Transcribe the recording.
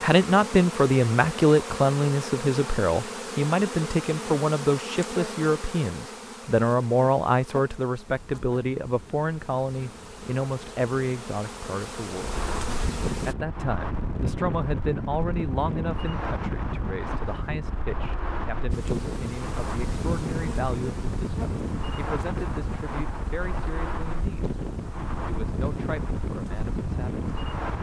Had it not been for the immaculate cleanliness of his apparel, he might have been taken for one of those shiftless Europeans that are a moral eyesore to the respectability of a foreign colony in almost every exotic part of the world. At that time, the Nostromo had been already long enough in the country to raise to the highest pitch Captain Mitchell's opinion of the extraordinary value of his design. He presented this tribute very seriously indeed. It was no trifle for a man of his habits.